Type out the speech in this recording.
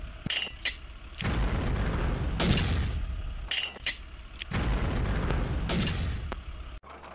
(no speech)